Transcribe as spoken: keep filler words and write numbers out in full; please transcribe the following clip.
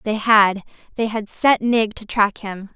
They had. They had set Nig to track him.